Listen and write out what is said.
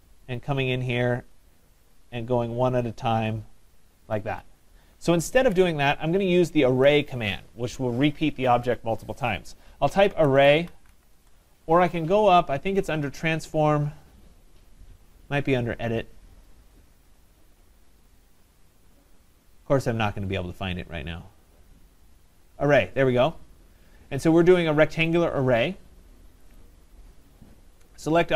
and coming in here and going one at a time like that. So instead of doing that, I'm going to use the array command, which will repeat the object multiple times. I'll type array, or I can go up, I think it's under transform, might be under edit. Of course, I'm not going to be able to find it right now. Array, there we go. And so we're doing a rectangular array. Select